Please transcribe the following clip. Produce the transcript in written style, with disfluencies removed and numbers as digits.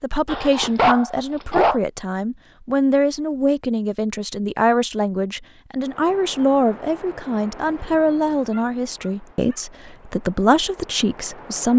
The publication comes at an appropriate time when there is an awakening of interest in the Irish language and in Irish lore of every kind unparalleled in our history. That the blush of the cheeks was some